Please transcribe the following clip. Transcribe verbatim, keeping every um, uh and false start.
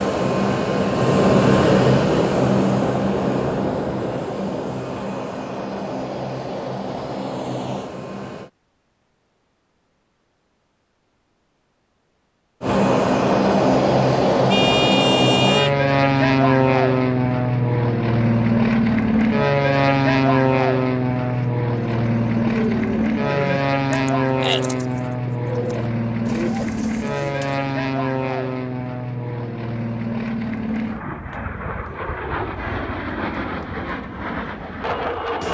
(no speech)